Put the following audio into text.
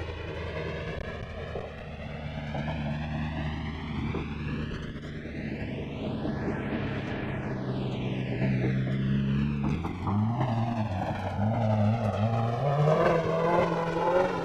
(no speech)